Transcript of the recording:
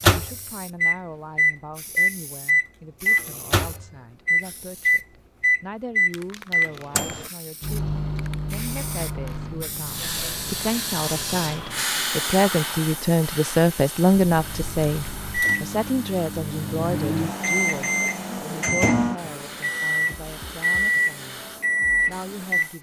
You should find an arrow lying about anywhere, in the beacon or outside. Do not touch it. Neither you, nor your wife, nor your children. When he has said this, he went out. He glanced out of sight, but presently returned to the surface long enough to say, "The satin dress was embroidered with jewels, and the golden hair was confined by a crown of flowers. Now you have given